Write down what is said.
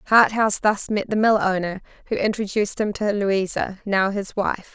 Harthouse thus met the mill owner, who introduced him to Louisa, now his wife.